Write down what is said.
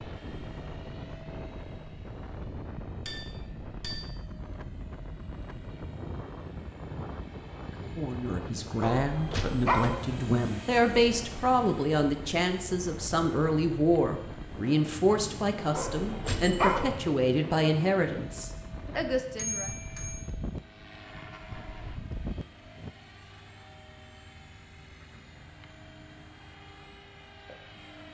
The corner of his grand but neglected dwelling. They are based probably on the chances of some early war, reinforced by custom and perpetuated by inheritance. Augustine Run.